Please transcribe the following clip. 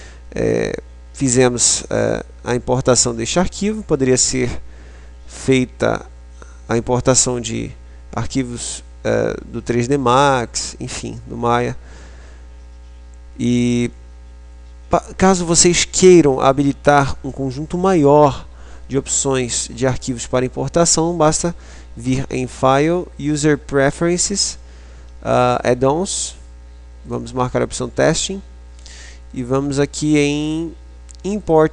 fizemos a importação deste arquivo. Poderia ser feita a importação de arquivos do 3D Max, enfim, do Maya. E caso vocês queiram habilitar um conjunto maior de opções de arquivos para importação, basta vir em File, User Preferences, Add-ons, vamos marcar a opção Testing e vamos aqui em Import